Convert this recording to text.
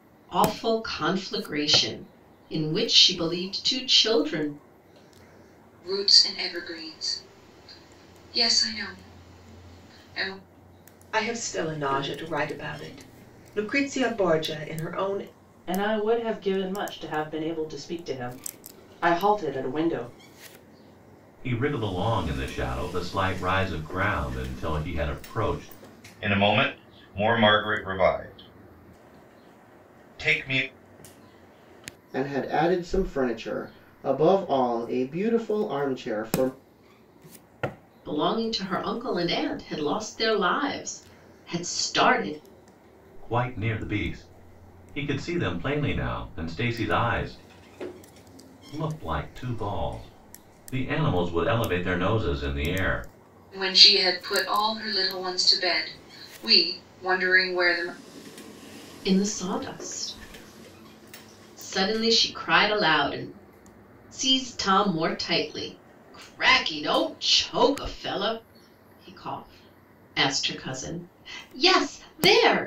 awful conflagration in which she believed 2 children. Roots and evergreens. Yes, I know. I have still a nausea to write about it. Lucrezia Borgia in her own... And I would have given much to have been able to speak to him. I halted at a window. He wriggled along in the shadow of a slight rise of ground until he had approached. In a moment, more Margaret revived. Take me... And had added some furniture. Above all, a beautiful armchair for... belonging to her uncle and aunt had lost their lives, had started. Quite near the beast. He could see them plainly now, and Stacy's eyes looked like 2 balls. The animals would elevate their noses in the air. When she had put all her little ones to bed, we, wondering where them... in the sawdust. Suddenly she cried aloud and seized Tom more tightly. "Cracky, don't choke a fella," he coughed. Asked her cousin. "Yes, there!"